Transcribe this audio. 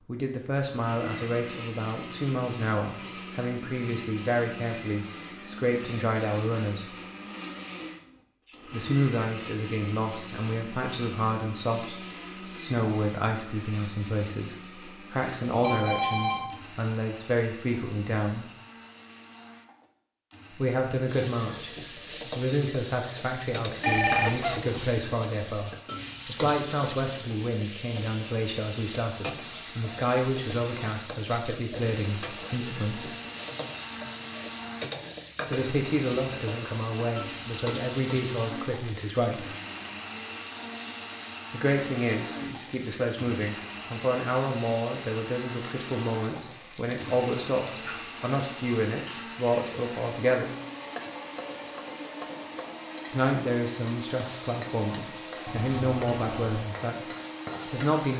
We did the first mile at a rate of about 2 miles an hour, having previously very carefully scraped and dried our runners. The smooth ice is again lost, and we have patches of hard and soft snow with ice peeping out in places, cracks in all directions, and legs very frequently down. We have done a good march. The result is a satisfactory altitude and reached a good place for our depot. A slight southwesterly wind came down the glacier as we started, and the sky, which was overcast, has rapidly cleared in consequence. It is a pity the luck doesn't come our way, because every detail of equipment is right. The great thing is to keep the sledge moving, and for an hour or more there were dozens of critical moments when it all but stopped, or not a few in it, brought up altogether. Tonight there is some stressed platform, and him no more bad weather than that. It has not been